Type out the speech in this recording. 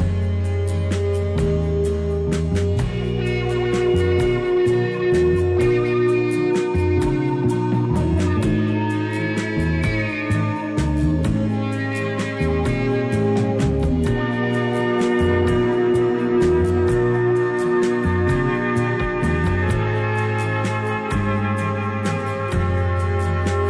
(no speech)